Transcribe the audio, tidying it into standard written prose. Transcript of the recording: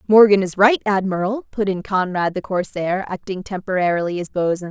"Morgan is right, Admiral," put in Conrad the Corsair, acting temporarily as bosun.